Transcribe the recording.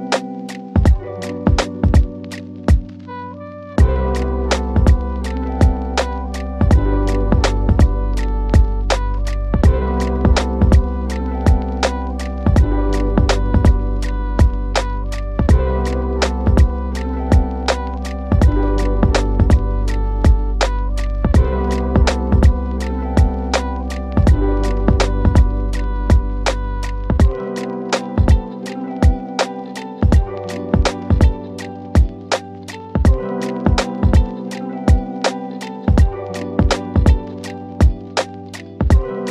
(no speech)